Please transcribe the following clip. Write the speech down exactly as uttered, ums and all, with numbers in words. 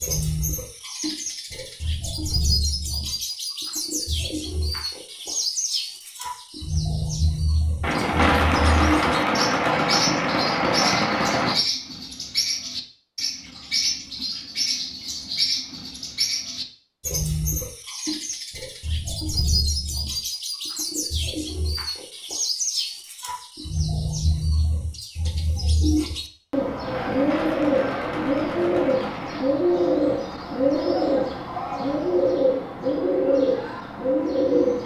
(no speech)